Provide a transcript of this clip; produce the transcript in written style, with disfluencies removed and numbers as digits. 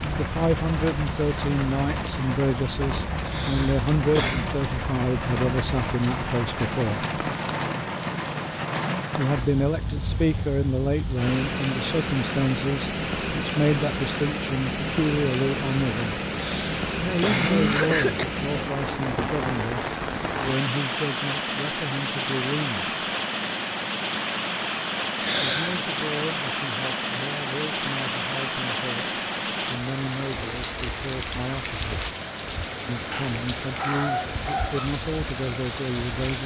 The 513 knights and burgesses, only 135 had ever sat in that place before. He had been elected Speaker in the late reign under circumstances which made that distinction peculiarly honourable. Nay, even those lawyers, authorising to govern us, were in his judgment reprehensibly weak. His news abroad that he had more will now to help and hurt than many nobles who fought high offices. His Commons had views which did not altogether agree with those